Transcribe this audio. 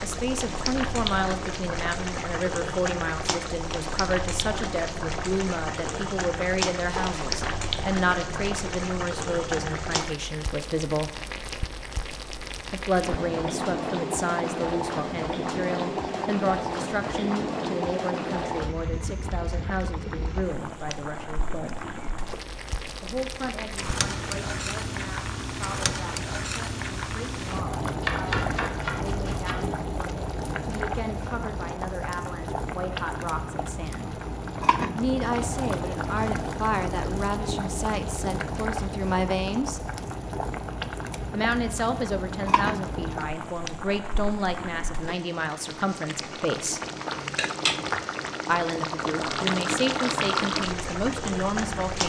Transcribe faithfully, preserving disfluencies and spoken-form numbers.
A space of twenty-four miles between the mountain and a river forty miles distant was covered to such a depth with blue mud that people were buried in their houses, and not a trace of the numerous villages and plantations was visible. The floods of rain swept from its sides the loose volcanic material and brought destruction to the neighboring country, more than six thousand houses being ruined by the rushing flood. The whole front edge of the great flood map followed that sunset and great log way, way down to be again covered by another avalanche of white-hot rocks and sand. Need I say what an ardent fire that ravishing sight sent coursing through my veins? The mountain itself is over ten thousand feet high and forms a great dome-like mass of ninety miles circumference at the base. Island of the group, we may safely say contains the most enormous volcano